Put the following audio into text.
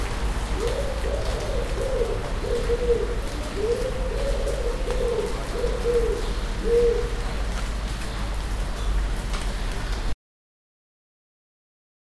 (no speech)